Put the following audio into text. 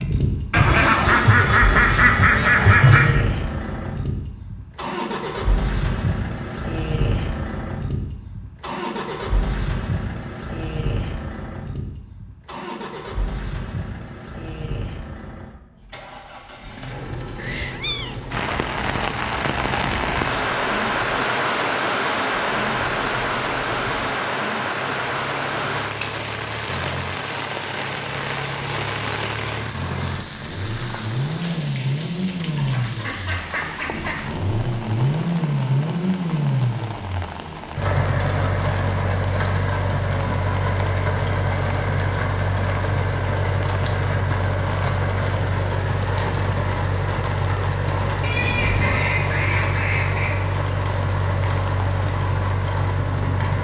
(no speech)